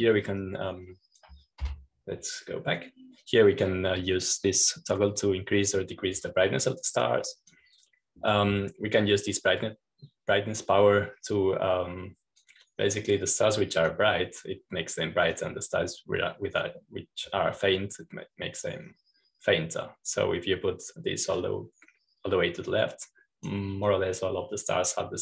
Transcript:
here we can, let's go back. Here we can use this toggle to increase or decrease the brightness of the stars. We can use this brightness power to basically the stars which are bright, it makes them bright, and the stars which are faint, it makes them fainter. So if you put this all the way to the left, more or less all of the stars have the